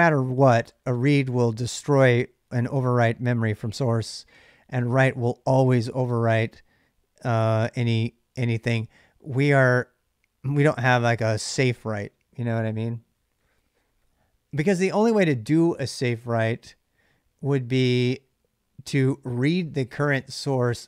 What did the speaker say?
matter what, a read will destroy and overwrite memory from source, and write will always overwrite anything. We don't have like a safe write, you know what I mean? Because the only way to do a safe write would be to read the current source